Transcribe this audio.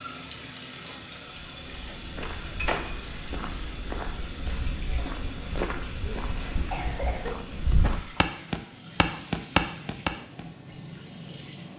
(no speech)